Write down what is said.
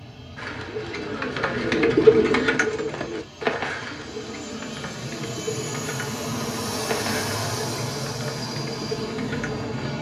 (no speech)